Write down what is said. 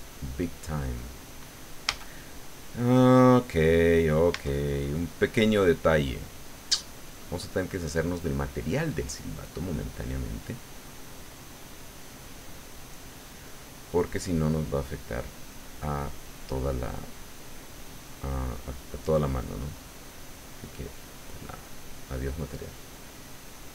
big time. Ok, un pequeño detalle. Vamos a tener que deshacernos del material del silbato momentáneamente, porque si no nos va a afectar a toda la mano, ¿no? Así que, adiós material.